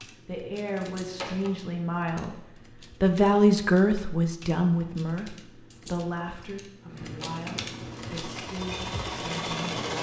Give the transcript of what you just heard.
The air was strangely mild, the valley's girth was dumb with mirth, the laughter of the wild was still and unbroken.